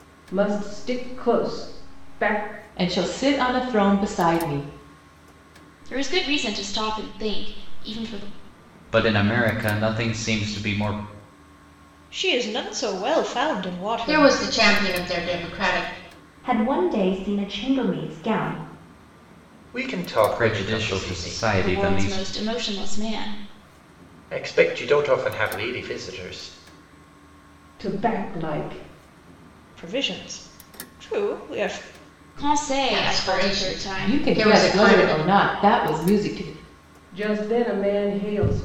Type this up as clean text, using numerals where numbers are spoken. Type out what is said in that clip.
must stick close back, and shall sit on a throne beside me. There is good reason to stop and think, even for the... But in America, nothing seems to be more... She is none so well found in water. Here was the champion of their democratic... Had one day seen a chambermaid's gown. We can talk prejudicial to society than these... The world's most emotionless man. I expect you don't often have lady visitors. To back-like. Provisions. True, we have... Can't say aspiration time. You can guess whether or not that was music to... Just then a man hails